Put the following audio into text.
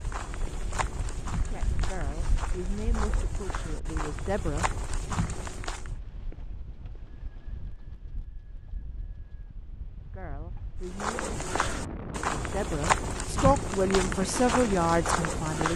Captain Farrell, whose name most appropriately was Deborah, stalked William for several yards and finally